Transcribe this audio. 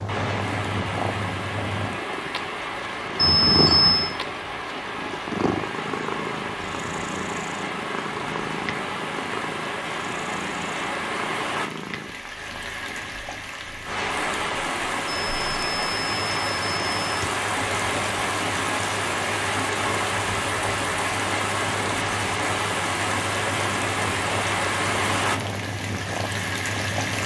(no speech)